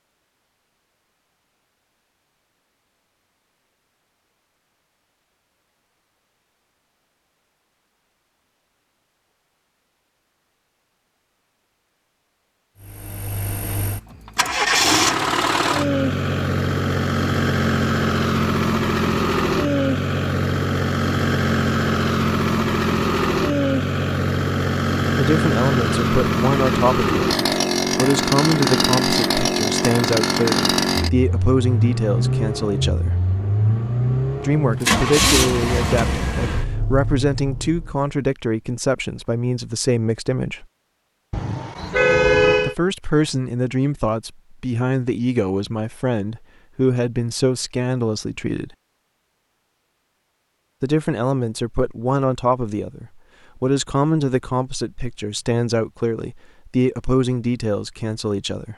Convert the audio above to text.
The different elements are put one on top of the other. What is common to the composite picture stands out clearly. The opposing details cancel each other. DreamWork is particularly adept at representing two contradictory conceptions by means of the same mixed image. The first person in the dream thoughts behind the ego was my friend, who had been so scandalously treated. The different elements are put one on top of the other. What is common to the composite picture stands out clearly. The opposing details cancel each other.